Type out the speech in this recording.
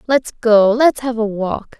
Let's go. Let's have a walk.